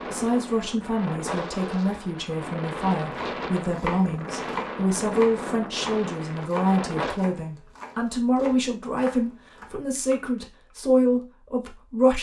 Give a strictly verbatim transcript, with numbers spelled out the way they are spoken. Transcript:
Besides Russian families who had taken refuge here from the fire with their belongings, there were several French soldiers in a variety of clothing. And tomorrow we shall drive him from the sacred soil of Russia.